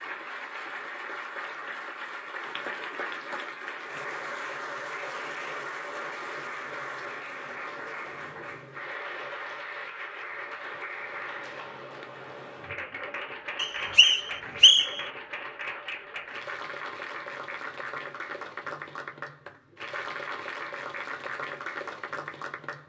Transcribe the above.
(no speech)